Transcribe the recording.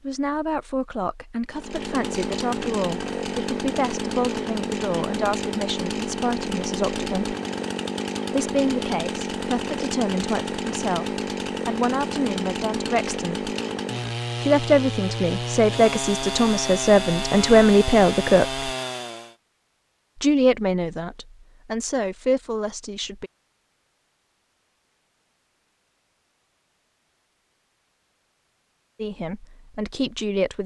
It was now about 4 o'clock, and Cuthbert fancied that after all it would be best to boldly ring at the door and ask admission in spite of Mrs. Octagon. This being the case, Cuthbert determined to act for himself, and one afternoon went down to Rexton. He left everything to me, save legacies to Thomas her servant, and to Emily Pell the cook. Juliet may know that, and so, fearful lest he should be him, and keep Juliet with